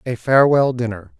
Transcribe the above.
A farewell dinner.